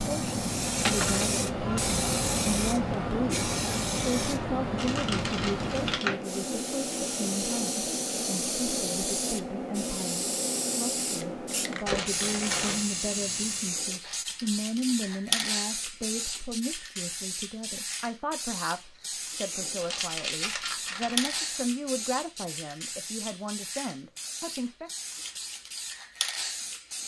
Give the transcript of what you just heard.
Men and women at last bathed promiscuously together. "I thought perhaps," said Priscilla quietly, "that a message from you would gratify him if you had one to send. Touching